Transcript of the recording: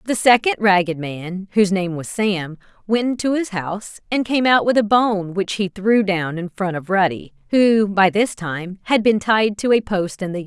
The second ragged man, whose name was Sam, went into his house and came out with a bone which he threw down in front of Ruddy, who, by this time, had been tied to a post in the